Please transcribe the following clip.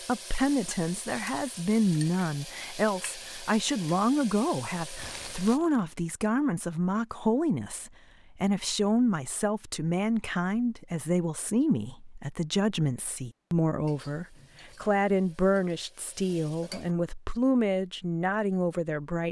Of penitence there has been none, else I should long ago have thrown off these garments of mock holiness, and have shown myself to mankind as they will see me at the judgment seat. Moreover, clad in burnished steel, and with plumage nodding over their bright